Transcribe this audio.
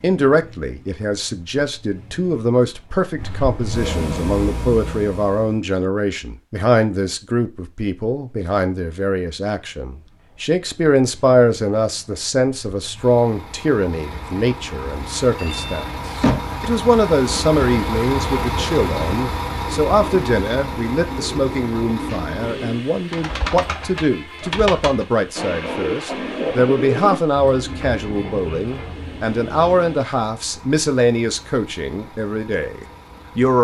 Indirectly, it has suggested two of the most perfect compositions among the poetry of our own generation. Behind this group of people, behind their various actions, Shakespeare inspires in us the sense of a strong tyranny of nature and circumstance. It was one of those summer evenings with the chill on, so after dinner we lit the smoking room fire and wondered what to do. To dwell upon the bright side first, there will be half an hour's casual bowling, and an hour and a half's miscellaneous coaching every day. Your